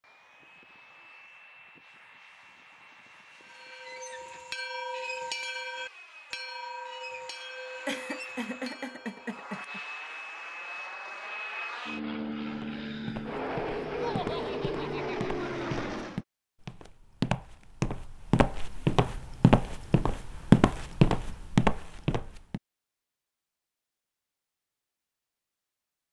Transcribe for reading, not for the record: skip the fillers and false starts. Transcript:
(no speech)